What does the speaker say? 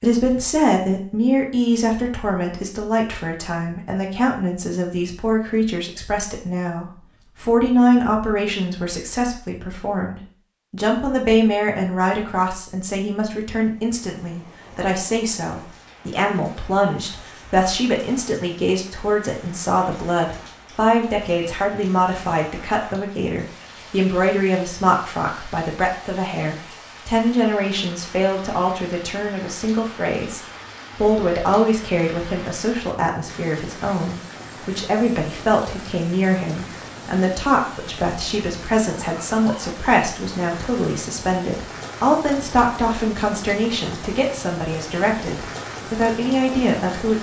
It has been said that mere ease after torment is delight for a time, and the countenances of these poor creatures expressed it now. 49 operations were successfully performed. Jump on the bay mare and ride across and say he must return instantly, that I say so. The animal plunged. Bathsheba instantly gazed towards it and saw the blood. 5 decades hardly modified the cut of a gaiter, the embroidery of a smock frock by the breadth of a hair. 10 generations failed to alter the turn of a single phrase. Boldwood always carried with him a social atmosphere of his own, which everybody felt who came near him, and the talk which Bathsheba's presence had somewhat suppressed was now totally suspended. All then stalked off in consternation to get somebody as directed, without any idea of who it